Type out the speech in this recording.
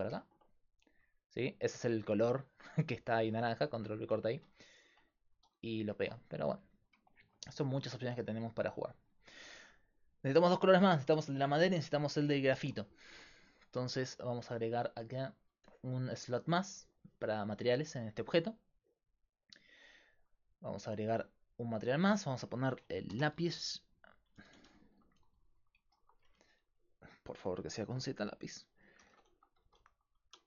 para acá. ¿Sí? Ese es el color que está ahí naranja, control que corta ahí. Y lo pega. Pero bueno, son muchas opciones que tenemos para jugar. Necesitamos dos colores más. Necesitamos el de la madera y necesitamos el de grafito. Entonces vamos a agregar acá un slot más para materiales en este objeto. Vamos a agregar un material más. Vamos a poner el lápiz. Por favor que sea con Z lápiz.